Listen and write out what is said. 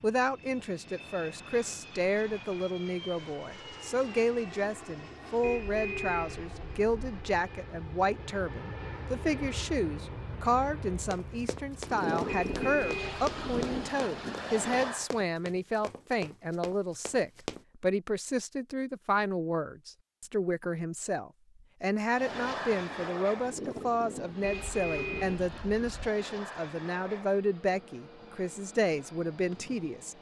Without interest at first, Chris stared at the little Negro boy, so gaily dressed in full red trousers, gilded jacket, and white turban. The figure's shoes, carved in some Eastern style, had curved, up-pointing toes. His head swam and he felt faint and a little sick, but he persisted through the final words, Mr. Wicker himself. And had it not been for the robust guffaws of Ned Cilley and the administrations of the now devoted Becky, Chris's days would have been tedious.